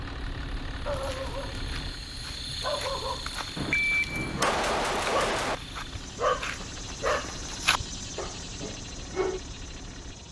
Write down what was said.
(no speech)